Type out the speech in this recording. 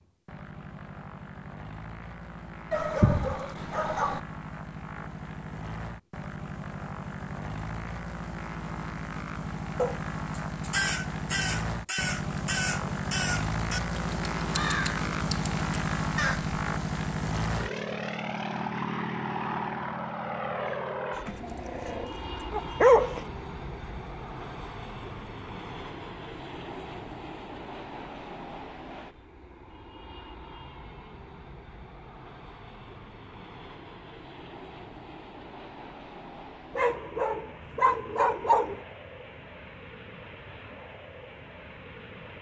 (no speech)